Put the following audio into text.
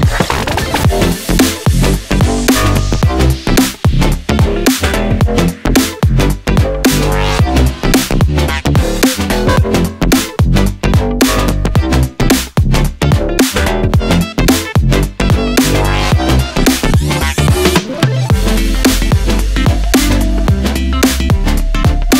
(no speech)